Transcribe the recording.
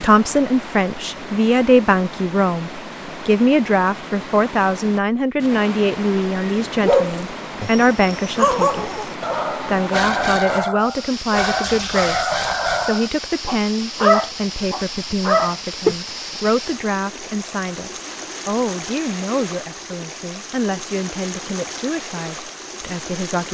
Thompson and French, Via dei Banchi, Rome. Give me a draft for 4,998 louis on these gentlemen, and our banker shall take it. Danglars thought it as well to comply with a good grace, so he took the pen, ink, and paper Peppino offered him, wrote the draft, and signed it. "Oh, dear no, your Excellency, unless you intend to commit suicide. As to his occupation,